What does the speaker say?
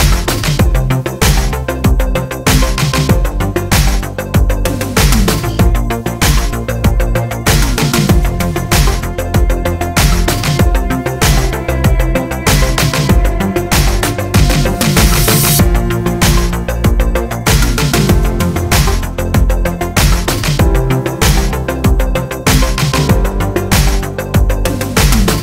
(no speech)